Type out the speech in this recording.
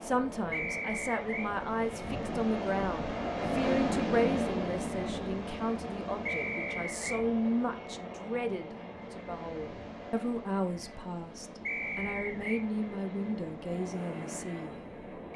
Sometimes I sat with my eyes fixed on the ground, fearing to raise them lest they should encounter the object which I so much dreaded to behold. Several hours passed, and I remained near my window gazing on the sea.